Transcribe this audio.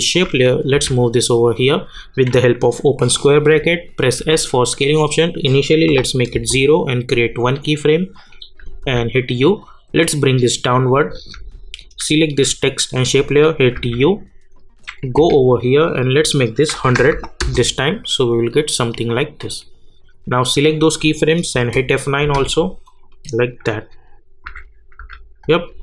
shape layer, let's move this over here with the help of open square bracket. Press S for scaling option. Initially let's make it 0 and create one keyframe and hit U. Let's bring this downward. Select this text and shape layer, hit U, go over here and let's make this 100 this time, so we will get something like this. Now select those keyframes and hit F9 also, like that. Yep,